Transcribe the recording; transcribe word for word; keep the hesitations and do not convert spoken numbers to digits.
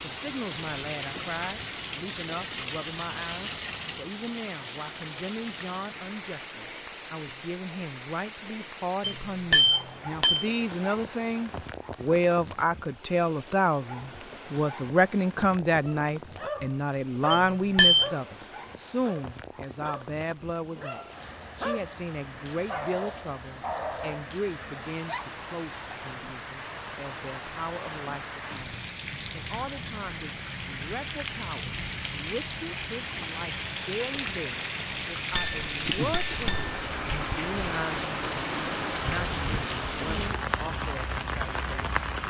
The signal's my lad, I cried, leaping up and rubbing my eyes, for even now, while condemning John unjustly, I was giving him rightly hard upon me. Now for these and other things, whereof I could tell a thousand, was the reckoning come that night, and not a line we missed up. Soon as our bad blood was up, she had seen a great deal of trouble, and grief began to close her people as their power of life declined. And all the time this dreadful coward risking his life daily there, without a word in it, and demonizing me, not me running off there, as I say.